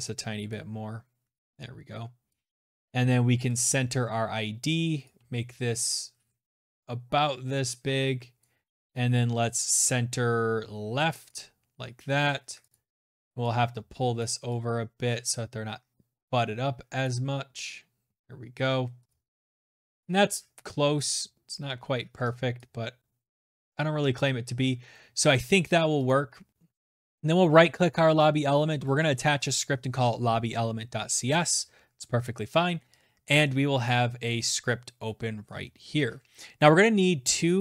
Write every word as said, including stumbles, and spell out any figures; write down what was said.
a tiny bit more. There we go. And then we can center our I D, make this about this big. And then let's center left like that. We'll have to pull this over a bit so that they're not butted up as much. There we go. And that's close. It's not quite perfect, but I don't really claim it to be. So I think that will work. And then we'll right click our lobby element. We're going to attach a script and call it lobby element.cs. It's perfectly fine. And we will have a script open right here. Now we're going to need two